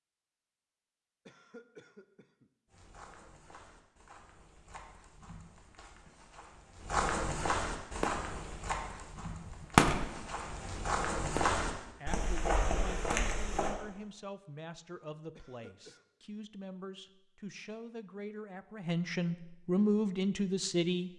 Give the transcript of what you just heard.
Himself master of the place, accused members, to show the greater apprehension, removed into the city